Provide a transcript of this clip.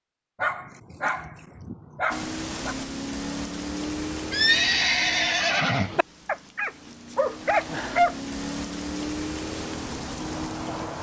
(no speech)